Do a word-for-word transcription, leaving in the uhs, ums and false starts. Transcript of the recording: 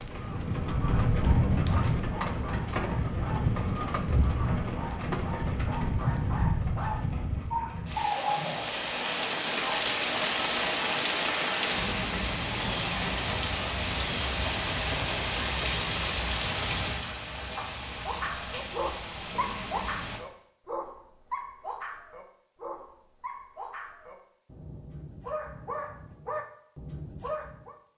(no speech)